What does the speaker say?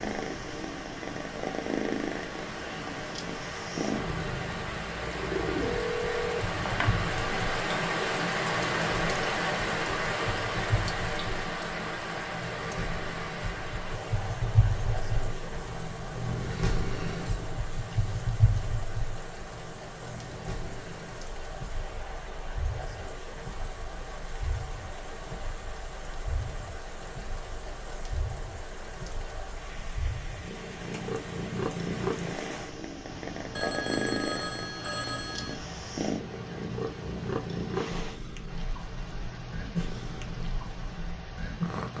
(no speech)